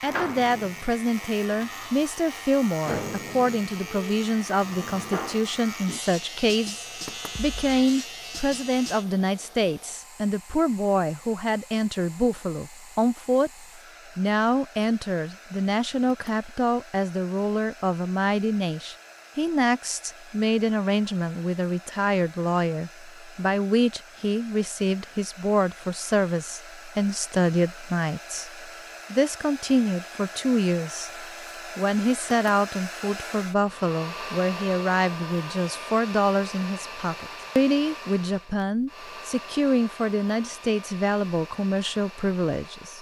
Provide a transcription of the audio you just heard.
At the death of President Taylor, Mr. Fillmore, according to the provisions of the Constitution in such case, became President of the United States, and the poor boy who had entered Buffalo on foot now entered the national capital as the ruler of a mighty nation. He next made an arrangement with a retired lawyer, by which he received his board for service and studied nights. This continued for 2 years, when he set out on foot for Buffalo, where he arrived with just $4 in his pocket. Treaty with Japan, securing for the United States valuable commercial privileges.